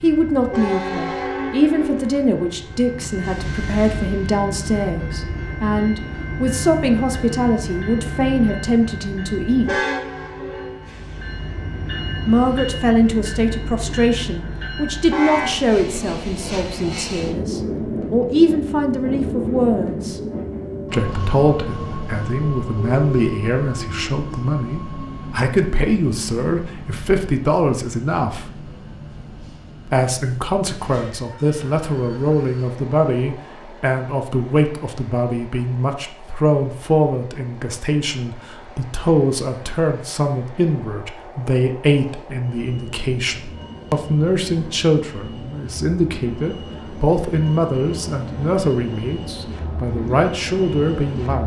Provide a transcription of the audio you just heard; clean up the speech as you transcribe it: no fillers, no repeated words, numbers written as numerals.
He would not leave her, even for the dinner which Dixon had prepared for him downstairs, and, with sobbing hospitality, would fain have tempted him to eat. Margaret fell into a state of prostration which did not show itself in sobs and tears, or even find the relief of words. Jack told him, adding with a manly air as he showed the money, "I can pay you, sir, if $50 is enough." As in consequence of this lateral rolling of the body, and of the weight of the body being much thrown forward in gestation, the toes are turned somewhat inward. They aid in the indication of nursing children is indicated both in mothers and nursery maids by the right shoulder being large.